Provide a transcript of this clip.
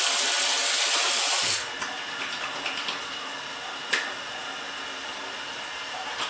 (no speech)